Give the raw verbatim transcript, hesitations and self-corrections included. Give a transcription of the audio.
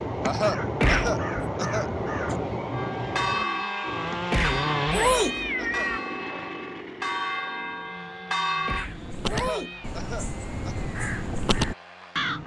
Hey!